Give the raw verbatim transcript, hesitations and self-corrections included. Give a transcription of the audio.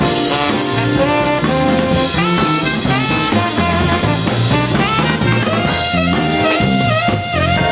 (no speech)